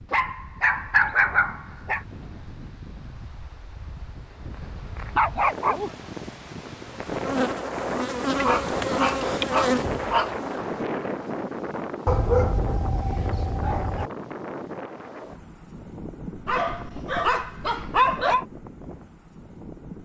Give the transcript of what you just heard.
(no speech)